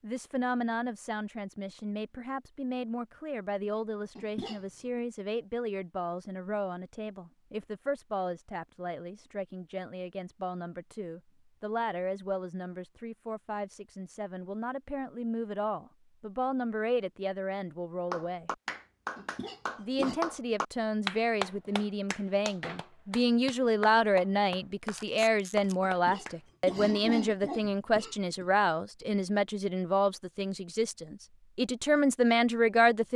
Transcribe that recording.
This phenomenon of sound transmission may perhaps be made more clear by the old illustration of a series of 8 billiard balls in a row on a table. If the first ball is tapped lightly, striking gently against ball number 2, the latter, as well as numbers 3, 4, 5, 6, and 7, will not apparently move at all, but ball number 8 at the other end will roll away. The intensity of tones varies with the medium conveying them, being usually louder at night because the air is then more elastic. When the image of the thing in question is aroused, inasmuch as it involves the thing's existence, it determines the man to regard the thing